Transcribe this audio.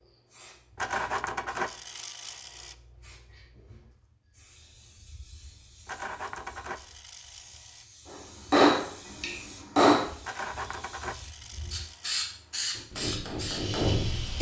(no speech)